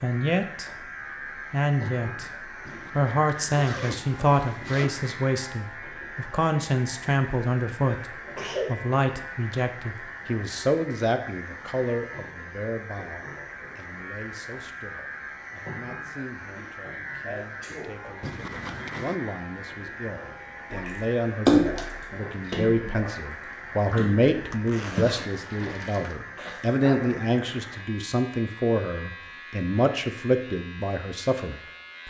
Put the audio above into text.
And yet, her heart sank as she thought of graces wasted, of conscience trampled underfoot, of light rejected. He was so exactly the color of the bare bough, and lay so still. I had not seen her until I came to take a look at her. One lioness was ill, and lay on her bed, looking very pensive, while her mate moved restlessly about her, evidently anxious to do something for her, and much afflicted by her suffering.